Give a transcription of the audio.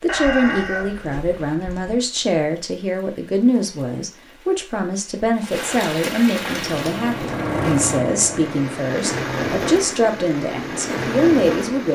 The children eagerly crowded round their mother's chair to hear what the good news was, which promised to benefit Sally and make Matilda happy. And says, speaking first, "I've just dropped in to ask if the young ladies would